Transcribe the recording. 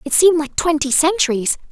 It seemed like 20 centuries.